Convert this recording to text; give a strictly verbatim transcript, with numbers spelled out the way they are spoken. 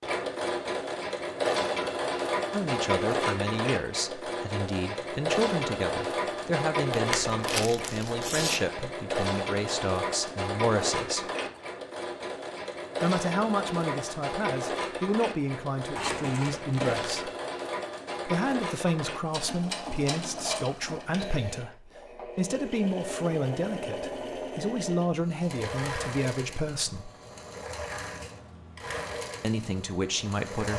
known each other for many years, had indeed been children together, there having been some old family friendship between the Greystocks and the Morrises. No matter how much money this type has, he will not be inclined to extremes in dress. The hand of the famous craftsman, pianist, sculptor and painter, instead of being more frail and delicate, is always larger and heavier than that of the average person. Anything to which she might put her